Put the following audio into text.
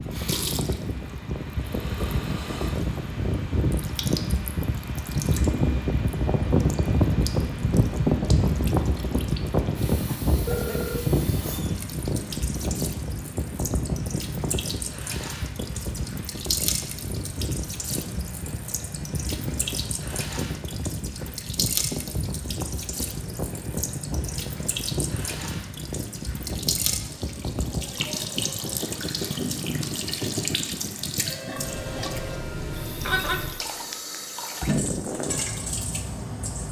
(no speech)